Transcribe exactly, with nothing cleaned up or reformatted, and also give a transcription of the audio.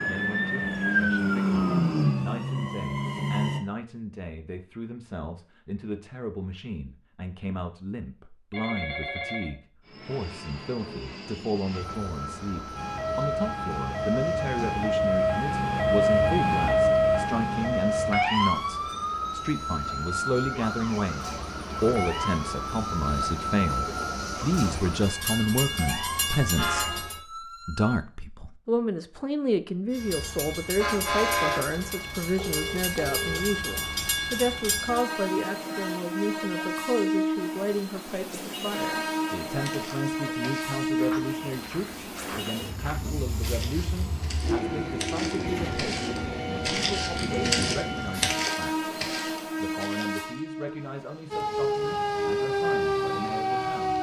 Night and day, and night and day they threw themselves into the terrible machine and came out limp, blind with fatigue, hoarse and filthy, to fall on the floor and sleep. On the top floor, the Military Revolutionary Committee was in full blast, striking and slashing knots. Street fighting was slowly gathering way. All attempts at compromise had failed. These were just common workmen, peasants, dark people. The woman is plainly a convivial soul, but there is no place for her, and such provision was no doubt unusual. Her death was caused by the accidental ignition of her clothes as she was lighting her pipe at the fire. The attempt of Kerensky to move counter-revolutionary troops against the capital of the revolution has been decisively replaced, and the people population recognizes this fact. The foreign embassies recognize only such documents as are signed by the mayor of the town.